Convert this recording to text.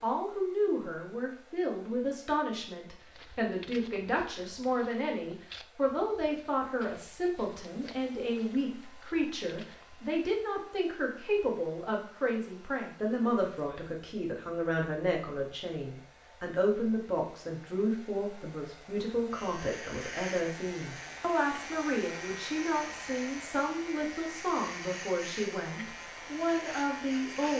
All who knew her were filled with astonishment, and the Duke and Duchess more than any, for though they thought her a simpleton and a weak creature, they did not think her capable of crazy pranks. Then the mother frog took a key that hung around her neck on a chain, and opened the box and drew forth the most beautiful carpet that was ever seen. People asked Maria would she not sing some little song before she went, one of the old